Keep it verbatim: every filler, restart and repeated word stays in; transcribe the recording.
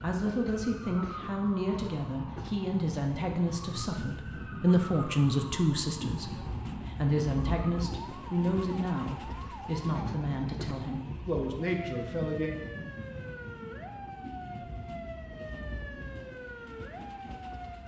as little does he think how near together he and his antagonist have suffered in the fortunes of two sisters, and his antagonist, who knows it now, is not the man to tell him. Well, it was nature fell again.